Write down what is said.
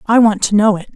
I want to know it.